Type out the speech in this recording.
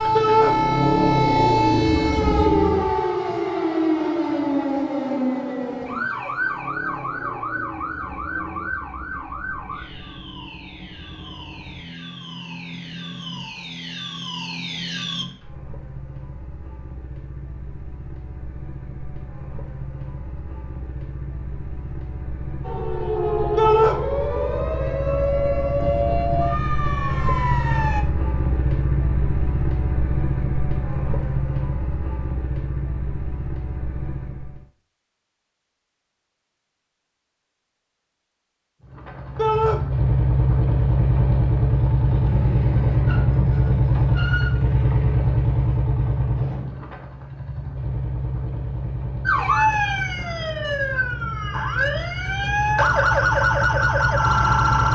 (no speech)